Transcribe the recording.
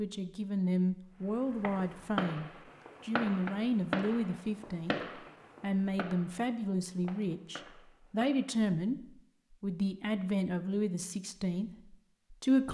which had given them worldwide fame during the reign of Louis XV and made them fabulously rich, they determined, with the advent of Louis XVI, to